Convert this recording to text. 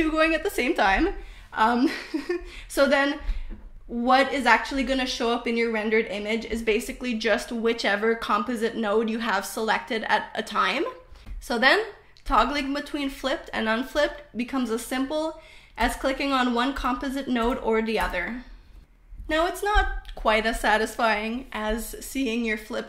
going at the same time. So then what is actually going to show up in your rendered image is basically just whichever composite node you have selected at a time. So then toggling between flipped and unflipped becomes as simple as clicking on one composite node or the other. Now it's not quite as satisfying as seeing your